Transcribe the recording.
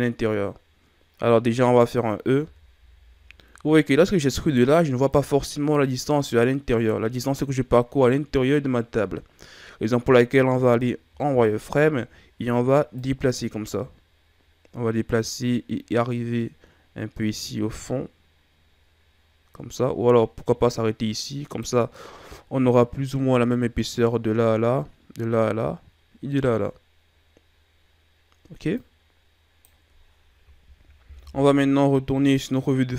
l'intérieur. Alors déjà, on va faire un E. Vous voyez que lorsque j'extrude de là, je ne vois pas forcément la distance à l'intérieur. La distance que je parcours à l'intérieur de ma table. Raison pour laquelle on va aller en wireframe et on va déplacer comme ça. On va déplacer et arriver un peu ici au fond. Comme ça. Ou alors pourquoi pas s'arrêter ici. Comme ça, on aura plus ou moins la même épaisseur de là à là, de là à là et de là à là. Ok. On va maintenant retourner sur notre revue de